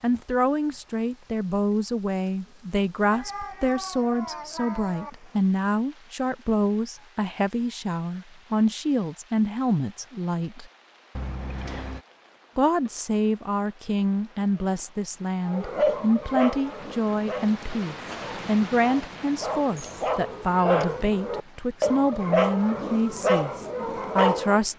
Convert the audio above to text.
And throwing straight their bows away, They grasped their swords so bright. And now sharp blows a heavy shower On shields and helmets light. God save our King, and bless this land In plenty, joy, and peace, And grant henceforth that foul debate 'Twixt noble men may cease. I trust